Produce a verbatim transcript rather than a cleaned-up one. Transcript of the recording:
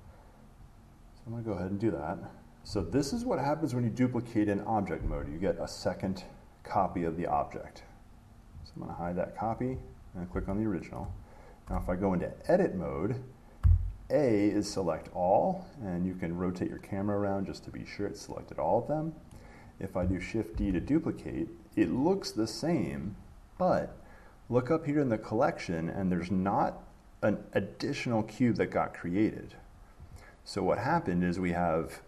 So I'm going to go ahead and do that. So this is what happens when you duplicate in object mode. You get a second copy of the object. So I'm going to hide that copy and click on the original. Now if I go into edit mode, A is select all, and you can rotate your camera around just to be sure it's selected all of them. If I do Shift D to duplicate, it looks the same, but look up here in the collection and there's not an additional cube that got created. So what happened is we have